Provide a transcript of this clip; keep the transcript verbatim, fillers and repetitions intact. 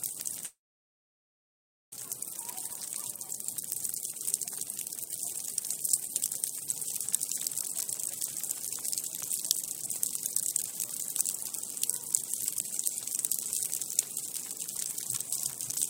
(no speech)